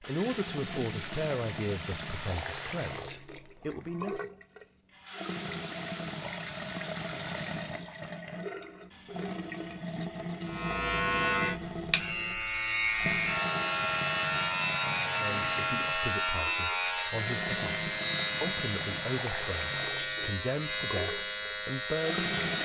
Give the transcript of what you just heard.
In order to afford a fair idea of this pretentious clout, it will be necessary. Of the opposite party on his behalf, ultimately overthrown, condemned to death, and burned